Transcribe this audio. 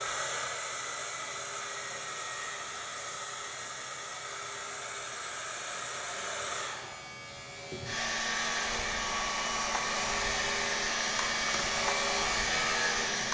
(no speech)